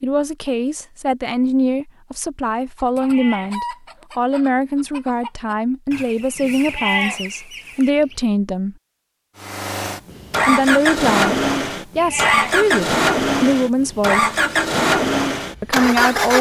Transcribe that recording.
"It was a case," said the engineer, "of supply following demand. All Americans required time and labor-saving appliances, and they obtained them." And then they replied, "Yes, here is it," in the woman's voice. "We're coming out all